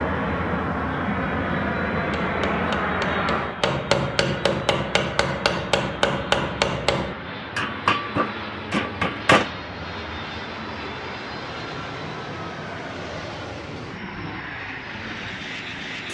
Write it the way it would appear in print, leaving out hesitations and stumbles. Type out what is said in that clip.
(no speech)